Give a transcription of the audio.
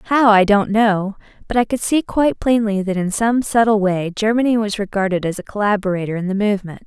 How, I don't know, but I could see quite plainly that in some subtle way Germany was regarded as a collaborator in the movement.